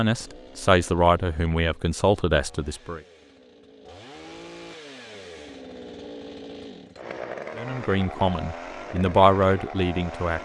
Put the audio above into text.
Honest, says the writer whom we have consulted as to this brief. Burnham Green Common, in the by-road leading to our